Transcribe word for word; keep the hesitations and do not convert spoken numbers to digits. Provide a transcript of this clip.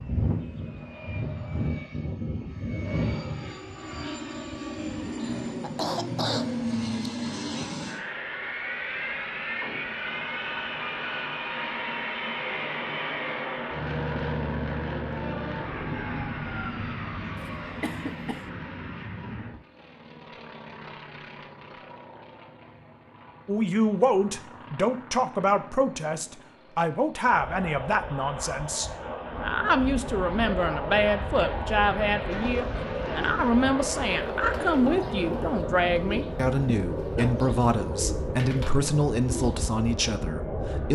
You won't. Don't talk about protest. I won't have any of that nonsense. I'm used to remembering a bad foot, which I've had for years, and I remember saying, I come with you, don't drag me. Out anew, in bravados, and in personal insults on each other.